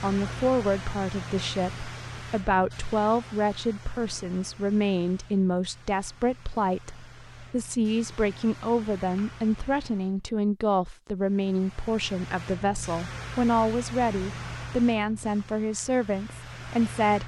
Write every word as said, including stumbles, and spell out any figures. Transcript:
on the forward part of the ship, about twelve wretched persons remained in most desperate plight, the seas breaking over them and threatening to engulf the remaining portion of the vessel. When all was ready, the man sent for his servants, and said,